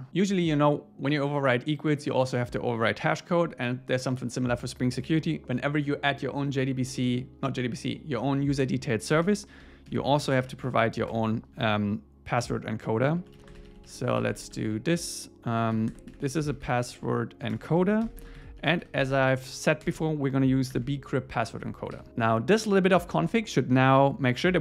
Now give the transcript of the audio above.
Usually, you know, when you override equals, you also have to override hash code, and there's something similar for Spring Security. Whenever you add your own your own user detailed service, you also have to provide your own password encoder. So let's do this. This is a password encoder. And as I've said before, we're going to use the bcrypt password encoder. Now, this little bit of config should now make sure that